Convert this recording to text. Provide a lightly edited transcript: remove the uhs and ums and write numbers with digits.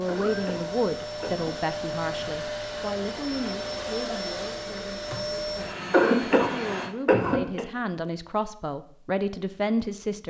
"We're waiting in the wood," said old Becky harshly. While little Eunice stood on the old servant's attic steps, 3 old Reuben laid his hand on his crossbow, ready to defend his sister